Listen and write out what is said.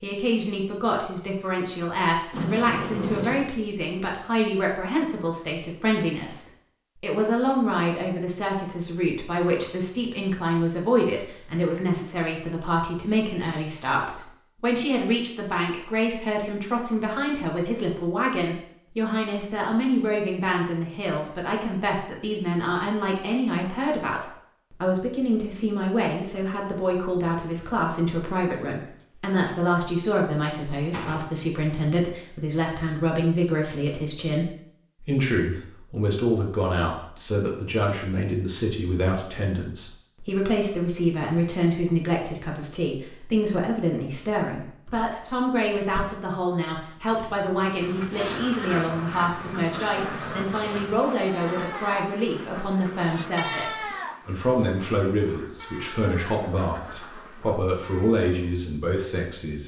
He occasionally forgot his deferential air and relaxed into a very pleasing but highly reprehensible state of friendliness. It was a long ride over the circuitous route by which the steep incline was avoided, and it was necessary for the party to make an early start. When she had reached the bank, Grace heard him trotting behind her with his little wagon. "Your Highness, there are many roving bands in the hills, but I confess that these men are unlike any I have heard about." I was beginning to see my way, so had the boy called out of his class into a private room. "And that's the last you saw of them, I suppose?" asked the superintendent, with his left hand rubbing vigorously at his chin. "In truth, almost all had gone out, so that the judge remained in the city without attendance." He replaced the receiver and returned to his neglected cup of tea. Things were evidently stirring. But Tom Gray was out of the hole now. Helped by the wagon, he slid easily along the half-submerged ice, then finally rolled over with a cry of relief upon the firm surface. "And from them flow rivers, which furnish hot baths, proper for all ages and both sexes,